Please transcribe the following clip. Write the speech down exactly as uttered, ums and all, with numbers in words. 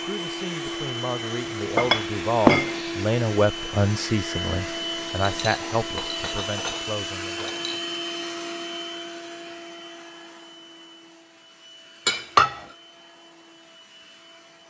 Through the scene between Marguerite and the elder Duval, Lena wept unceasingly, and I sat helpless to prevent the closing of the...